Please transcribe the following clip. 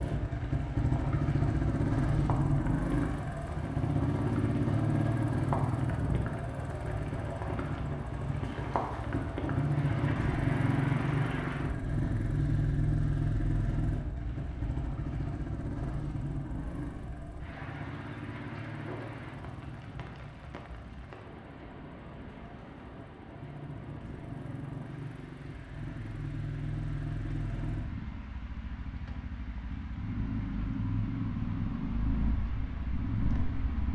(no speech)